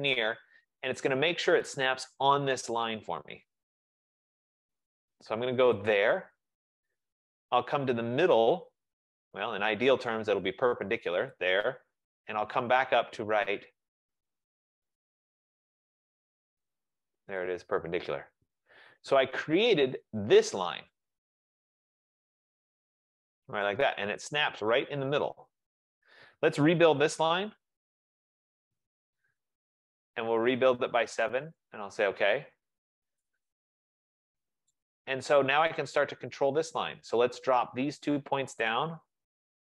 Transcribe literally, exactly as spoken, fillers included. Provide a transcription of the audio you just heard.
near, and it's going to make sure it snaps on this line for me. So I'm going to go there. I'll come to the middle. Well, in ideal terms, it'll be perpendicular there. And I'll come back up to right. There it is, perpendicular. So I created this line, right like that, and it snaps right in the middle. Let's rebuild this line. And we'll rebuild it by seven, and I'll say, okay. And so now I can start to control this line. So let's drop these two points down